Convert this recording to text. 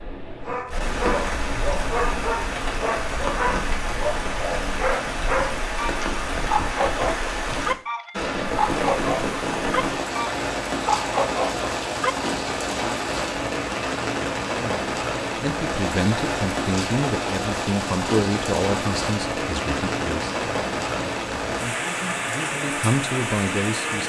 And be prevented from thinking that everything contrary to our customs is ridiculous. Come to you by those whose